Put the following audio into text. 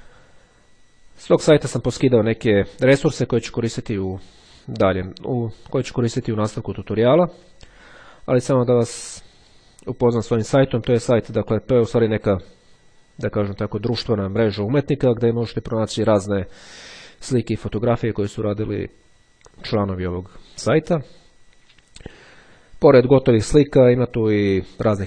S tog sajta sam poskidao neke resurse koje ću koristiti u nastavku tutoriala, ali samo da vas upoznam s ovim sajtom. To je sajt, dakle, to je u stvari neka, da kažem tako, društvena mreža umetnika gdje možete pronaći razne slike i fotografije koje su radili članovi ovog sajta. Pored gotovih slika ima tu i raznih